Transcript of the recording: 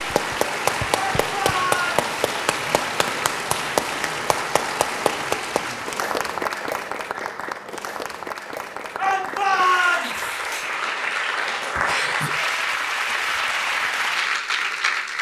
(no speech)